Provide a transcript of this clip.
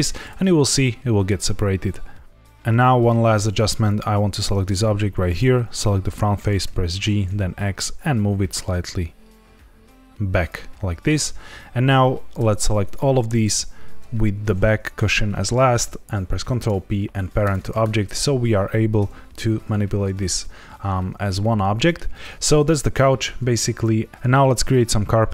and you will see it will get separated. And now one last adjustment, I want to select this object right here, select the front face, press G, then X, and move it slightly back like this. And now let's select all of these with the back cushion as last and press Ctrl P and parent to object, so we are able to manipulate this as one object. So that's the couch basically. And now let's create some carpet.